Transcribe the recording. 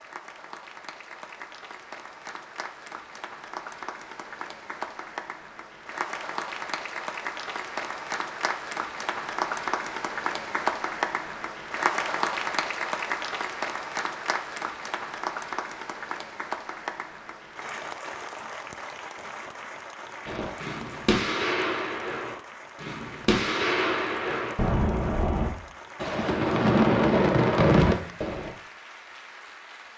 (no speech)